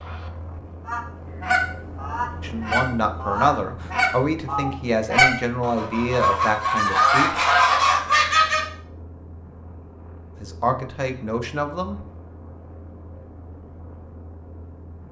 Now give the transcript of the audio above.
One nut for another, are we to think he has any general idea of that kind of speech? His archetype notion of them?